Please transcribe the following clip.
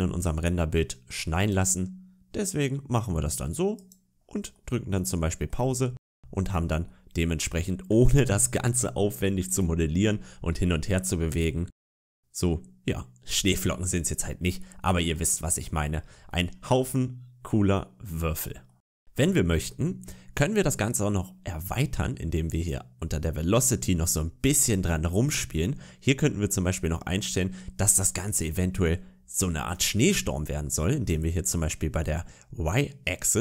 in unserem Renderbild schneien lassen. Deswegen machen wir das dann so und drücken dann zum Beispiel Pause und haben dann dementsprechend, ohne das Ganze aufwendig zu modellieren und hin und her zu bewegen, so, ja, Schneeflocken sind es jetzt halt nicht, aber ihr wisst, was ich meine. Ein Haufen cooler Würfel. Wenn wir möchten, können wir das Ganze auch noch erweitern, indem wir hier unter der Velocity noch so ein bisschen dran rumspielen. Hier könnten wir zum Beispiel noch einstellen, dass das Ganze eventuell so eine Art Schneesturm werden soll, indem wir hier zum Beispiel bei der Y-Axis